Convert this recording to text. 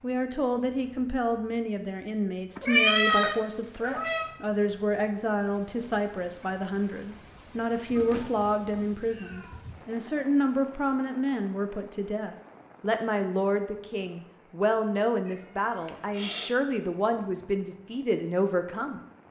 We are told that he compelled many of their inmates to marry by force of threats. Others were exiled to Cyprus by the hundred. Not a few were flogged and imprisoned, and a certain number of prominent men were put to death. Let my lord the king well know in this battle I am surely the one who has been defeated and overcome.